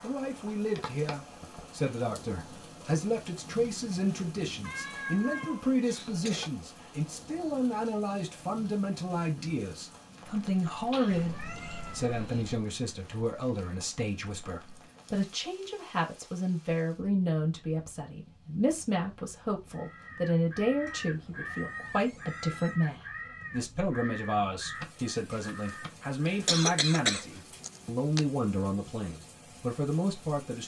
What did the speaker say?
The life we live here, said the doctor, has left its traces in traditions, in mental predispositions, in still unanalyzed fundamental ideas. Something horrid, said Anthony's younger sister to her elder in a stage whisper. But a change of habits was invariably known to be upsetting, and Miss Mapp was hopeful that in a day or two he would feel quite a different man. This pilgrimage of ours, he said presently, has made for magnanimity. Lonely wander on the plain, but for the most part that is